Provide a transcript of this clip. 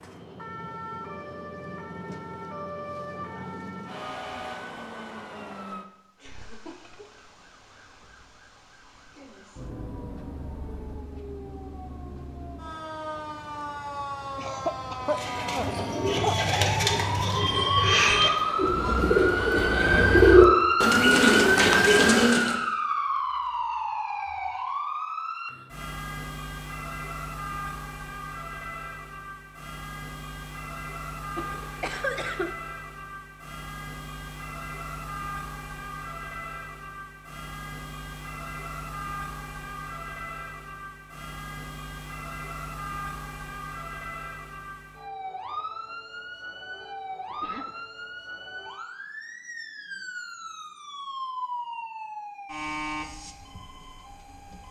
(no speech)